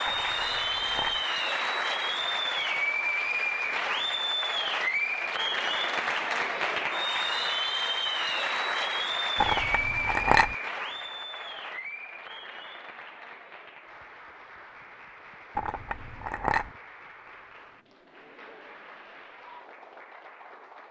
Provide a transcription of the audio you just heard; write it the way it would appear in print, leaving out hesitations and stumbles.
(no speech)